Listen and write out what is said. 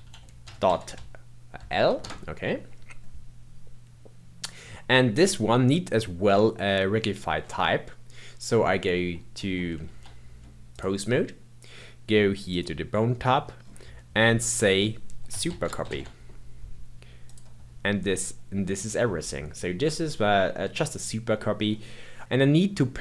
.l, okay. And this one needs as well a Regeify type. So I go to pose mode, go here to the bone tab and say super copy. And this is everything. So this is just a super copy, and I need to